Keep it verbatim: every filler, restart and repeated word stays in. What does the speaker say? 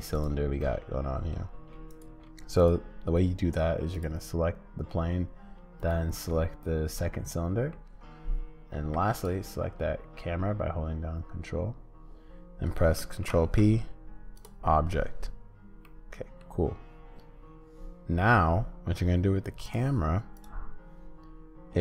cylinder we got going on here. So the way you do that is you're going to select the plane, then select the second cylinder, and lastly select that camera by holding down Control, and press Control P, Object. Okay, cool. Now what you're going to do with the camera